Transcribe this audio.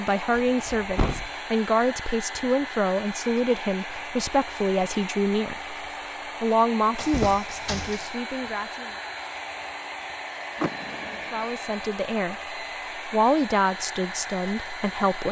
by hurrying servants, and guards paced to and fro and saluted him respectfully as he drew near. Along mossy walks and through sweeping grassy flowers scented the air. Wali Dad stood stunned and helpless.